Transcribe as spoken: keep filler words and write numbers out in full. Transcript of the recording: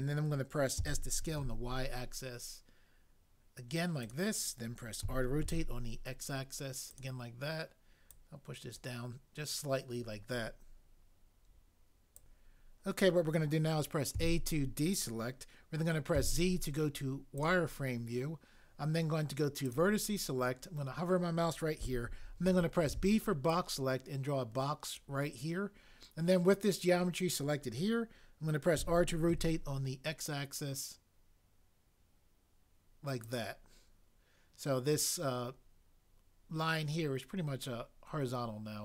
And then I'm going to press S to scale on the y-axis again like this, then press R to rotate on the x-axis again like that. I'll push this down just slightly like that. Okay, what we're going to do now is press A to deselect. We're then going to press Z to go to wireframe view. I'm then going to go to vertices select. I'm going to hover my mouse right here. I'm then going to press B for box select and draw a box right here. And then with this geometry selected here, I'm going to press R to rotate on the x-axis like that. So this uh, line here is pretty much a horizontal now.